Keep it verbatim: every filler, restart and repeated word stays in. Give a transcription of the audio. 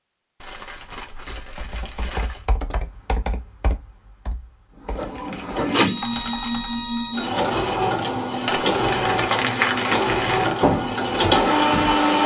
(no speech)